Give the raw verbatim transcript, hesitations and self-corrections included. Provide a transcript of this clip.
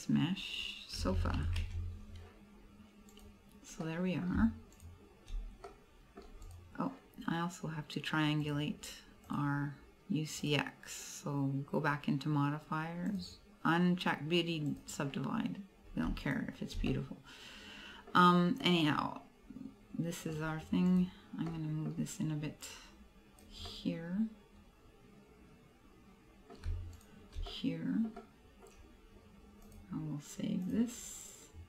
Smash sofa. So there we are. Oh, I also have to triangulate our U C X. So go back into modifiers, uncheck beauty subdivide. We don't care if it's beautiful. Um, anyhow, this is our thing. I'm going to move this in a bit here, here. I will save this